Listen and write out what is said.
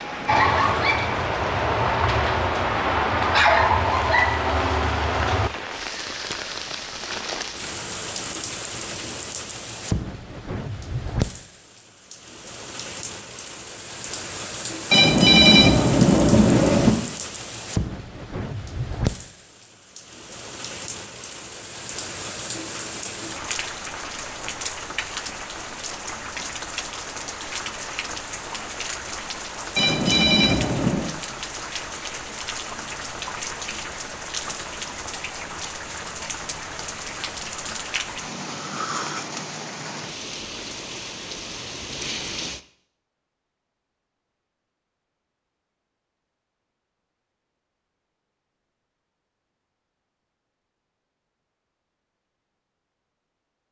(no speech)